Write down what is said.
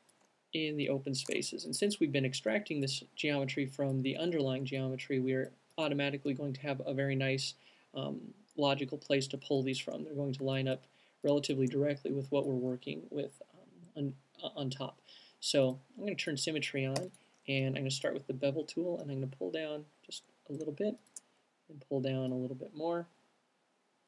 in the open spaces. And since we've been extracting this geometry from the underlying geometry, we are automatically going to have a very nice logical place to pull these from. They're going to line up relatively directly with what we're working with on top. So I'm going to turn symmetry on, and I'm going to start with the bevel tool, and I'm going to pull down just a little bit and pull down a little bit more.